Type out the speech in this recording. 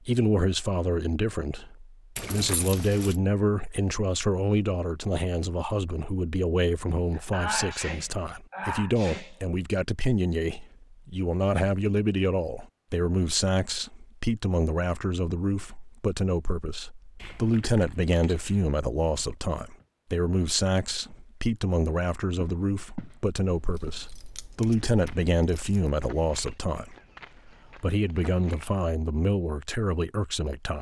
Even were his father indifferent, Mrs. Loveday would never entrust her only daughter to the hands of a husband who would be away from home 5/6 of his time. If you don't, and we've got to pinion ye, you will not have your liberty at all. They removed sacks, peeped among the rafters of the roof, but to no purpose. The lieutenant began to fume at the loss of time. They removed sacks, peeped among the rafters of the roof, but to no purpose. The lieutenant began to fume at the loss of time. But he had begun to find the millwork terribly irksome at times.